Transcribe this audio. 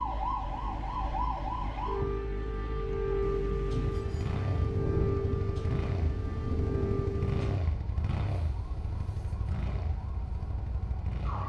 (no speech)